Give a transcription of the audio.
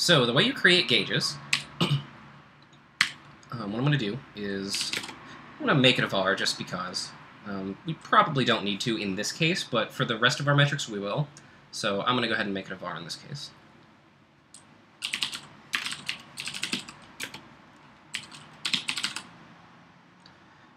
So the way you create gauges, what I'm going to do is I'm going to make it a var just because. We probably don't need to in this case, but for the rest of our metrics we will. So I'm going to go ahead and make it a var in this case.